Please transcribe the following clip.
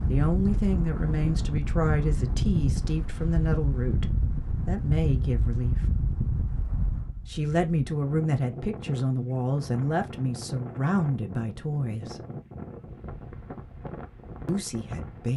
The only thing that remains to be tried is a tea steeped from the nettle root. That may give relief. She led me to a room that had pictures on the walls and left me surrounded by toys. Lucy had